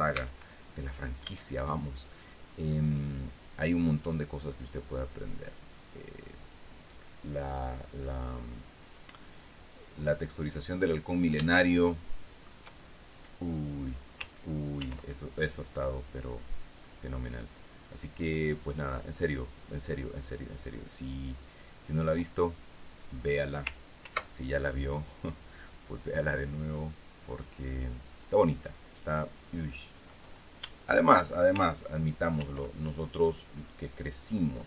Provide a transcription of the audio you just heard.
saga, de la franquicia, vamos. Hay un montón de cosas que usted puede aprender. La texturización del halcón milenario, eso ha estado pero fenomenal. Así que pues nada, en serio, si no la ha visto, véala. Si ya la vio, pues véala de nuevo, porque está bonita, está... Además, admitámoslo, nosotros que crecimos